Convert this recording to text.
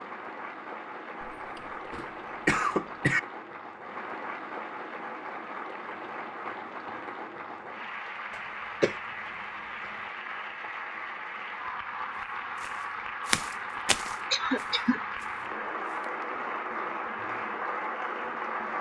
(no speech)